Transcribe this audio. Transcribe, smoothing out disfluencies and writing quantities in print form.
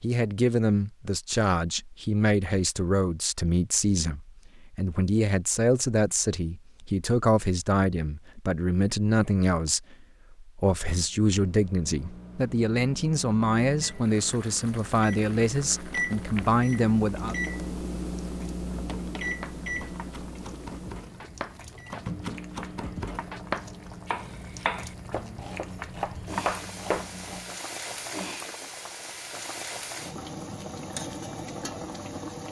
he had given him this charge, he made haste to Rhodes to meet Caesar. And when he had sailed to that city, he took off his diadem, but remitted nothing else of his usual dignity. That the Elentians or Mayas, when they sought to simplify their letters and combine them with others,